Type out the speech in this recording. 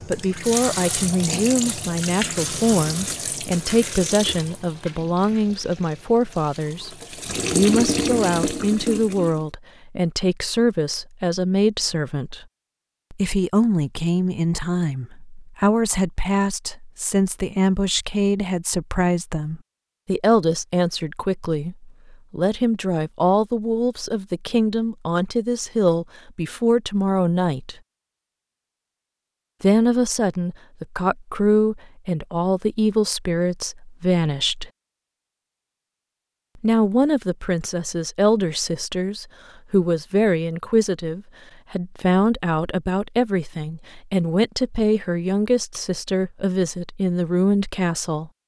But before I can resume my natural form and take possession of the belongings of my forefathers, you must go out into the world and take service as a maidservant." If he only came in time. Hours had passed since the ambuscade had surprised them. The eldest answered quickly, "Let him drive all the wolves of the kingdom onto this hill before tomorrow night." Then of a sudden the cock crew and all the evil spirits vanished. Now one of the princess's elder sisters, who was very inquisitive, had found out about everything, and went to pay her youngest sister a visit in the ruined castle.